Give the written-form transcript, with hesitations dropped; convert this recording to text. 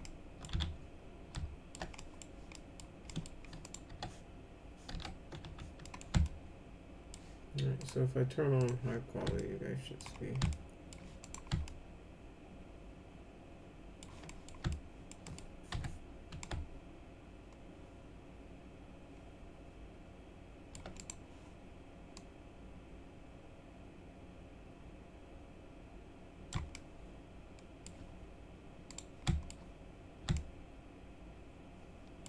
Alright, so if I turn on high quality, you guys should see.